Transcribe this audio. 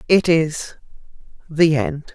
It is the end.